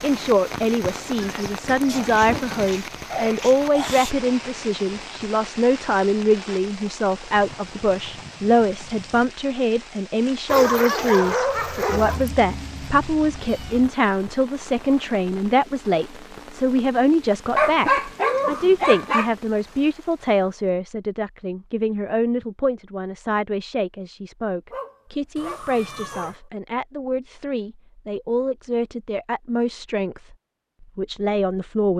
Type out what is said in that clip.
In short, Ellie was seized with a sudden desire for home, and always rapid in decision, she lost no time in wriggling herself out of the bush. Lois had bumped her head, and Emmy's shoulder was bruised, but what was that? Papa was kept in town till the second train, and that was late, so we have only just got back. I do think you have the most beautiful tail, sir, said the duckling, giving her own little pointed one a sideways shake as she spoke. Kitty braced herself, and at the word 3, they all exerted their utmost strength, which lay on the floor